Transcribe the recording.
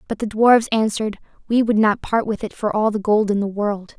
But the dwarves answered, "We would not part with it for all the gold in the world."